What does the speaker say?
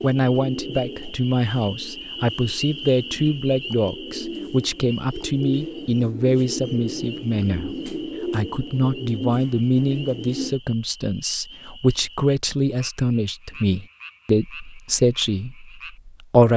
When I went back to my house, I perceived there 2 black dogs, which came up to me in a very submissive manner. I could not divine the meaning of this circumstance, which greatly astonished me. "Said she, 'All